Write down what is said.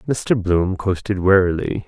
Mr. Bloom coasted warily.